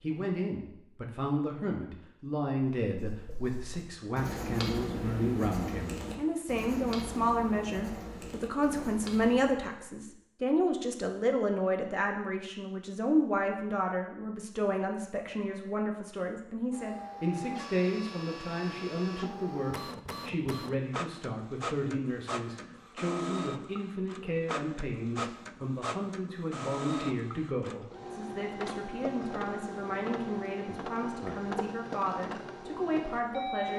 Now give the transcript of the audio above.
He went in, but found the hermit lying dead, with 6 wax candles burning round him. And the same, though in smaller measure, was the consequence of many other taxes. Daniel was just a little annoyed at the admiration which his own wife and daughter were bestowing on the specksioneer's wonderful stories, and he said, "In 6 days from the time she undertook the work, she was ready to start with 30 nurses, chosen with infinite care and pains from the hundreds who had volunteered to go." It's as if this repeated promise of reminding Kinraid of his promise to come and see her father took away part of the pleasure